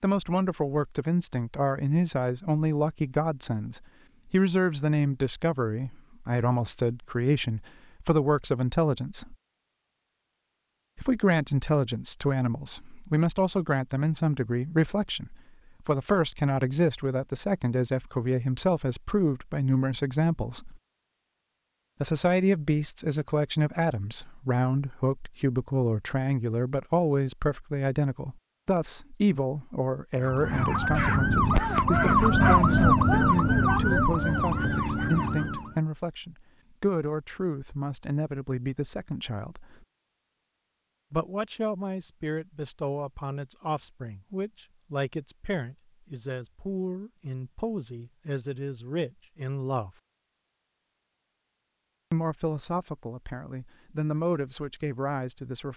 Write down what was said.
The most wonderful works of instinct are, in his eyes, only lucky godsends. He reserves the name discovery I had almost said creation for the works of intelligence. If we grant intelligence to animals, we must also grant them, in some degree, reflection, for the first cannot exist without the second, as F. Cuvier himself has proved by numerous examples. The society of beasts is a collection of atoms, round, hooked, cubical, or triangular, but always perfectly identical. Thus, evil, or error and its consequences, is the first-born son of the union of two opposing faculties, instinct and reflection. Good, or truth, must inevitably be the second child. But what shall my spirit bestow upon its offspring, which, like its parent, is as poor in poesy as it is rich in love? More philosophical, apparently, than the motives which gave rise to this